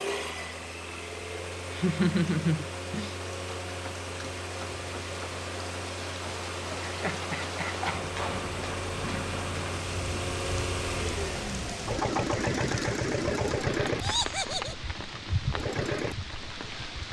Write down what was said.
(no speech)